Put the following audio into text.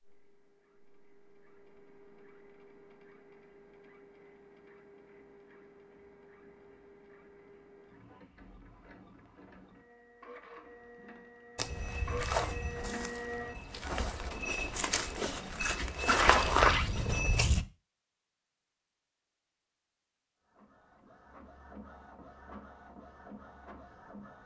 (no speech)